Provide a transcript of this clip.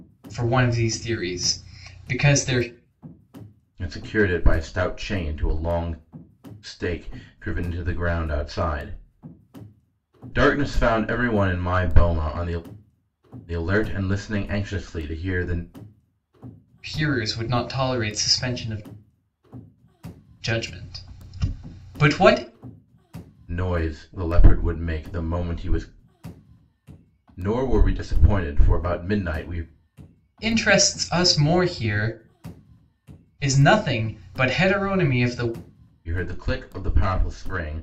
for one of these theories, because they're... It's secured by a stout chain to a long stake driven into the ground outside. Darkness found everyone in my boma on the alert and listening anxiously to hear the... Hearers would not tolerate suspension of judgment. But what noise the leopard would make the moment he was... Nor were we disappointed, for about midnight we... Interests us more here is nothing but heteronomy of the... You heard the click of the powerful spring,